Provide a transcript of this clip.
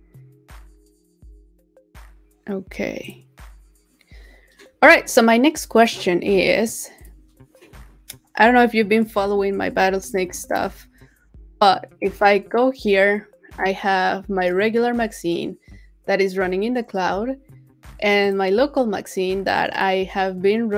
Okay. All right, so my next question is, I don't know if you've been following my Battlesnake stuff, but if I go here, I have my regular Maxine that is running in the cloud, and my local Maxine that I have been